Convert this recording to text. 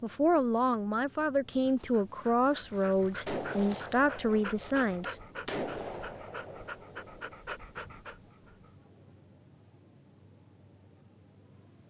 Before long, my father came to a crossroads and he stopped to read the signs.